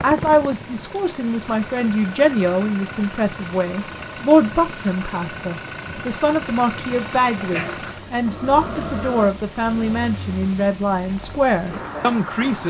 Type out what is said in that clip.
As I was discoursing with my friend Eugenio in this impressive way, Lord Buckram passed us, the son of the Marquis of Bagwig, and knocked at the door of the family mansion in Red Lion Square.